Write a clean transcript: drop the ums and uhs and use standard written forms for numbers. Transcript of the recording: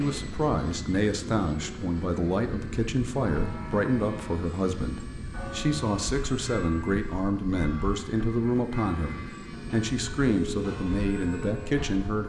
She was surprised, nay astonished, when by the light of the kitchen fire brightened up for her husband. She saw 6 or 7 great armed men burst into the room upon her, and she screamed so that the maid in the back kitchen heard